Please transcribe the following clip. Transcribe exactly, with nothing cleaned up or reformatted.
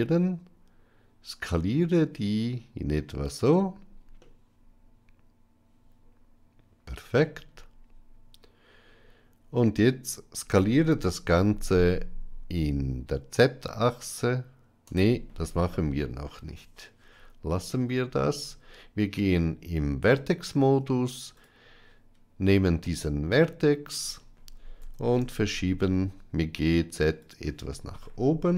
skaliere die in etwa so. Perfekt. Und jetzt skaliere das Ganze in der Z-Achse. Ne, das machen wir noch nicht. Lassen wir das. Wir gehen im Vertex-Modus, nehmen diesen Vertex und verschieben mit G Z etwas nach oben.